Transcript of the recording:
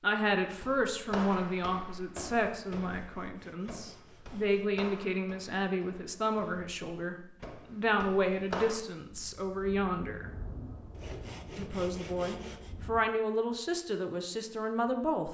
I had it first from one of the opposite sex of my acquaintance, vaguely indicating Miss Abby with his thumb over his shoulder. "Down away at a distance, over yonder," proposed the boy. "For I knew a little sister that was sister and mother both.